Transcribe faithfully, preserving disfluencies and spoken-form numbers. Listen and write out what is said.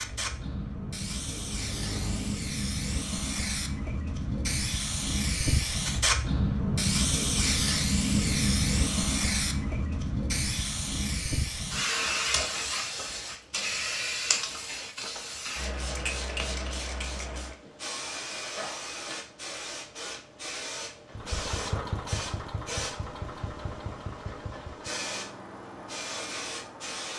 (no speech)